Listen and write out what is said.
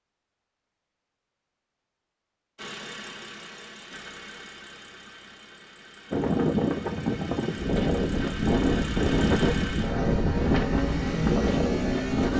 (no speech)